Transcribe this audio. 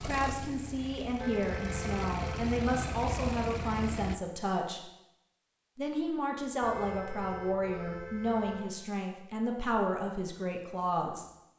Crabs can see and hear and smell, and they must also have a fine sense of touch. Then he marches out like a proud warrior, knowing his strength and the power of his great claws.